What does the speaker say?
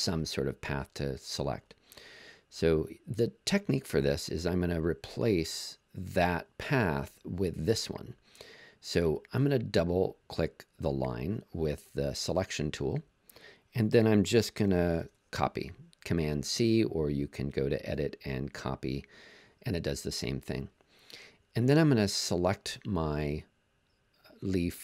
some sort of path to select. So the technique for this is I'm going to replace that path with this one. So I'm going to double click the line with the selection tool, and then I'm just going to copy. Command C, or you can go to edit and copy, and it does the same thing. And then I'm going to select my leaf